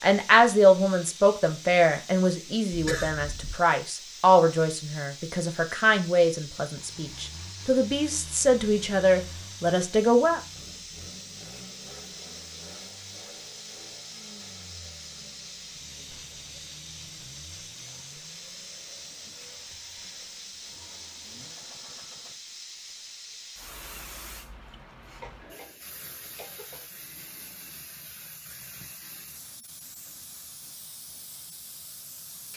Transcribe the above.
And as the old woman spoke them fair, and was easy with them as to price, all rejoiced in her, because of her kind ways and pleasant speech. So the beasts said to each other, "Let us dig a well."